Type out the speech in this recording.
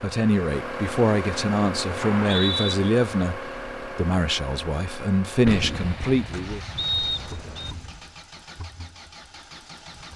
At any rate, before I get an answer from Mary Vasilievna, the Marechal's wife, and finish completely with...